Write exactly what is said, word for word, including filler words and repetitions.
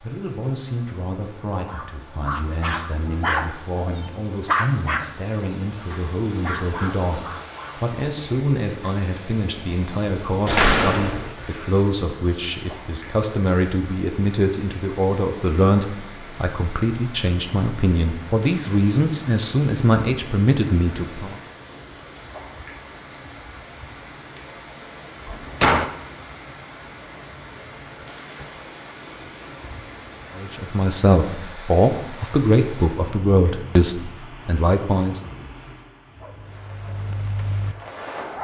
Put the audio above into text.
The little boy seemed rather frightened to find the man standing there before him, almost humming and staring into the hole in the broken door. But as soon as I had finished the entire course of study, the close of which it is customary to be admitted into the order of the learned, I completely changed my opinion. For these reasons, as soon as my age permitted me to pass, of myself, or of the great book of the world is, and likewise